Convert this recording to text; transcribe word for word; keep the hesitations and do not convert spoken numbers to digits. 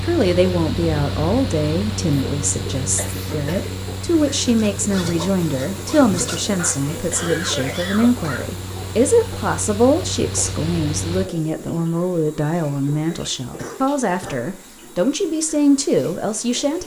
Surely they won't be out all day, timidly suggests Garrett, to which she makes no rejoinder, till Mister Shenstone puts it in the shape of an inquiry. "Is it possible?" she exclaims, looking at the ormolu dial on the mantel-shelf. Calls after, "Don't you be staying too, else you shan't